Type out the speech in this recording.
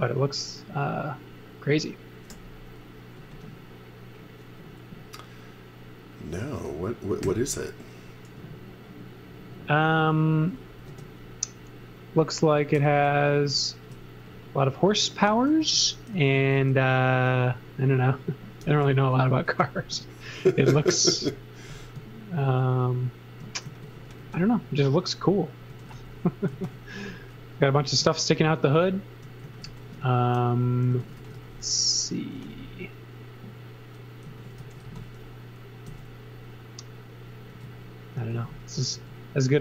but it looks crazy. No, what is it? Looks like it has a lot of horsepowers, and I don't know. I don't really know a lot about cars. It looks, I don't know. It just looks cool. Got a bunch of stuff sticking out the hood. Let's see. I don't know. This is as good